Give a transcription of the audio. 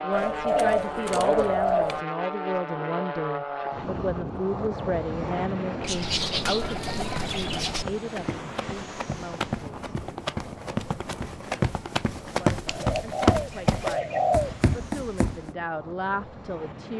Once he tried to feed all the animals in all the world in one day, but when the food was ready, an animal came out of the street and ate it up in 3 mouthfuls. And Quite but Sulam, endowed, laughed till the tears